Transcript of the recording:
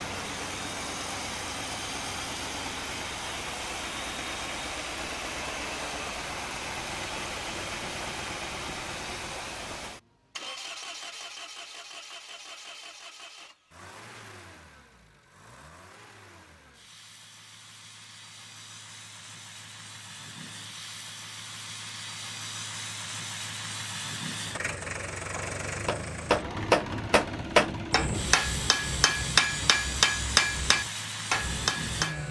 (no speech)